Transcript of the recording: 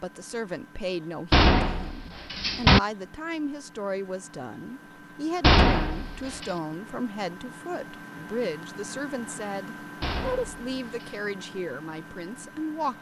But the servant paid no heed to him, and by the time his story was done, he had turned to stone from head to foot. Bridge, the servant said, "Let us leave the carriage here, my prince, and walk